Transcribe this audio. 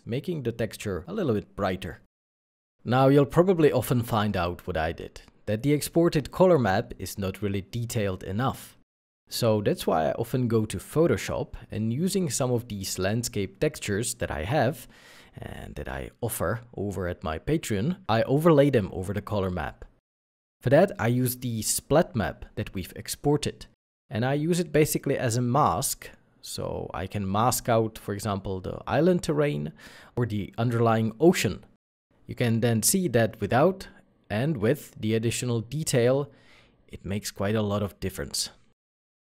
making the texture a little bit brighter. Now you'll probably often find out what I did, that the exported color map is not really detailed enough. So that's why I often go to Photoshop and using some of these landscape textures that I have and that I offer over at my Patreon, I overlay them over the color map. For that I use the splat map that we've exported, and I use it basically as a mask, so I can mask out, for example, the island terrain or the underlying ocean. You can then see that without and with the additional detail, it makes quite a lot of difference.